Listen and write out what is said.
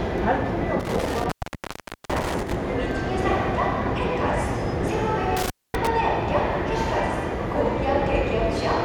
(no speech)